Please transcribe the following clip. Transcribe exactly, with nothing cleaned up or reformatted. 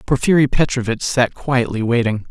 Porfiry Petrovich sat quietly waiting.